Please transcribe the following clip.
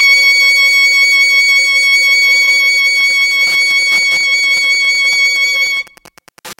(no speech)